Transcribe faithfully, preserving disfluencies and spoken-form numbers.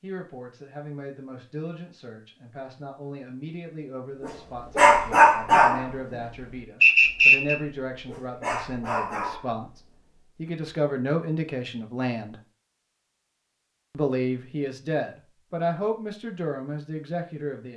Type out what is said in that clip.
He reports that having made the most diligent search and passed not only immediately over the spots indicated by the commander of the Atravita, but in every direction throughout the vicinity of these spots, he could discover no indication of land. I believe he is dead, but I hope Mister Durham, as the executor of the